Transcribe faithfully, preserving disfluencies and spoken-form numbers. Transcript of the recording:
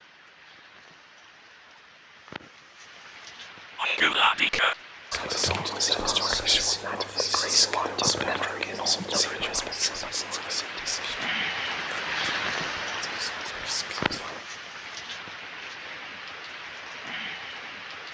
Ungulatica. As a result of this restoration, that increased quantum metric and also different responses.